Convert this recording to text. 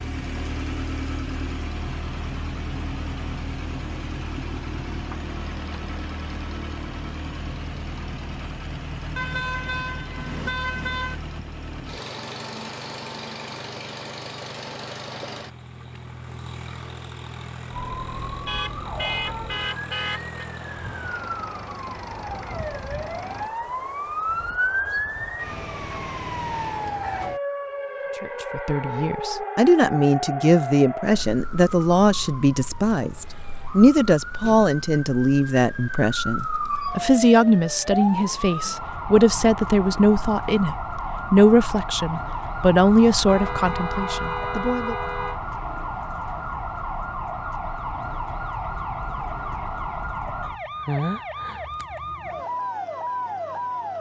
Church for 30 years. I do not mean to give the impression that the law should be despised. Neither does Paul intend to leave that impression. A physiognomist studying his face would have said that there was no thought in it, no reflection, but only a sort of contemplation. The boy looked. Huh?